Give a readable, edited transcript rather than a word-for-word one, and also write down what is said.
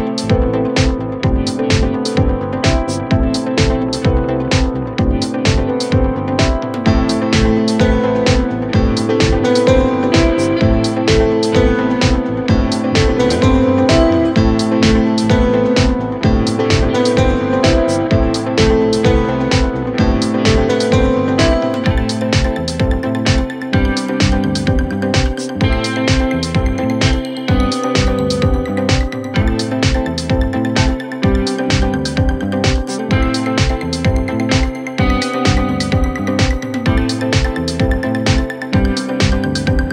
(no speech)